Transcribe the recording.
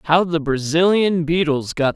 How the Brazilian Beatles got